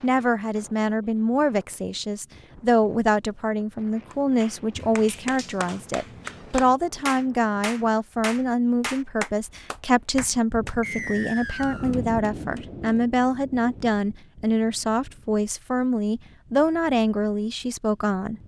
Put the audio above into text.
Never had his manner been more vexatious, though without departing from the coolness which always characterized it. But all the time Guy, while firm and unmoved in purpose, kept his temper perfectly and apparently without effort. Amabel had not done, and in her soft voice, firmly, though not angrily, she spoke on.